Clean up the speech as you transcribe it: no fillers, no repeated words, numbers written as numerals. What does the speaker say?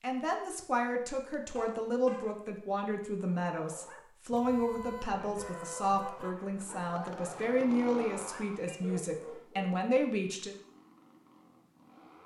And then the squire took her toward the little brook that wandered through the meadows, flowing over the pebbles with a soft gurgling sound that was very nearly as sweet as music. And when they reached it,